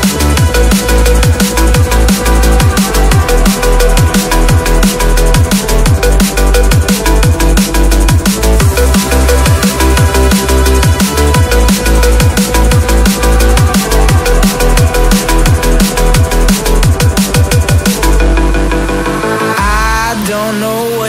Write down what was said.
don't know what